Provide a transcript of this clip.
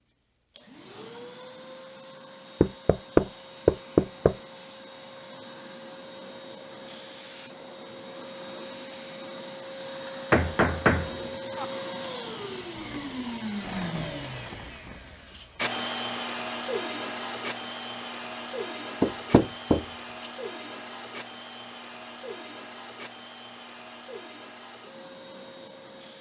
(no speech)